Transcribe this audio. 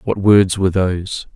What words were those?